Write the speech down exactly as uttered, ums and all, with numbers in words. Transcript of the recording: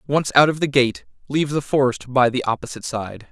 Once out of the gate, leave the forest by the opposite side.